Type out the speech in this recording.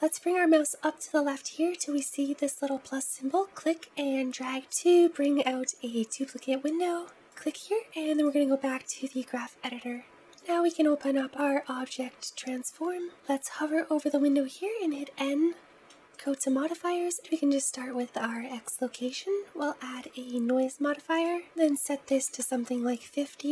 Let's bring our mouse up to the left here till we see this little plus symbol. Click and drag to bring out a duplicate window. Click here, and then we're going to go back to the graph editor. Now we can open up our object transform. Let's hover over the window here and hit N. Go to modifiers. We can just start with our X location. We'll add a noise modifier, then set this to something like 50.